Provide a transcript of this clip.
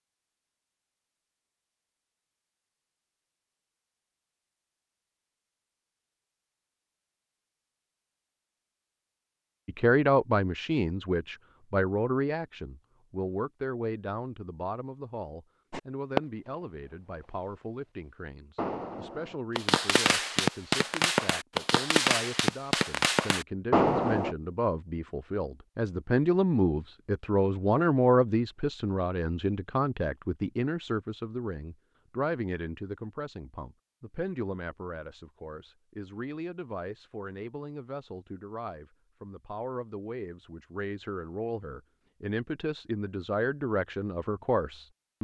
Be carried out by machines which, by rotary action, will work their way down to the bottom of the hull and will then be elevated by powerful lifting cranes. The special reason for this will consist in the fact that only by its adoption can the conditions mentioned above be fulfilled. As the pendulum moves, it throws one or more of these piston rod ends into contact with the inner surface of the ring, driving it into the compressing pump. The pendulum apparatus, of course, is really a device for enabling a vessel to derive, from the power of the waves which raise her and roll her, an impetus in the desired direction of her course.